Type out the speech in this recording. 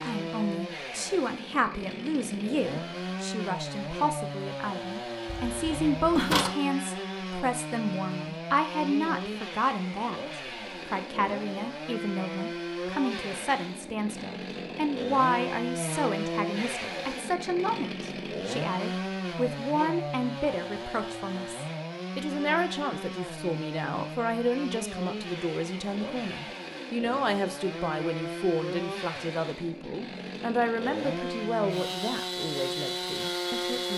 I am only too unhappy at losing you. She rushed impulsively at Ivan, and seizing both his hands, pressed them warmly. I had not forgotten that, cried Katerina Ivanovna, coming to a sudden standstill. And why are you so antagonistic at such a moment? She added, with warm and bitter reproachfulness. It was a narrow chance that you saw me now, for I had only just come up to the door as you turned the corner. You know I have stood by when you fawned and flattered other people, and I remember pretty well what that always led to.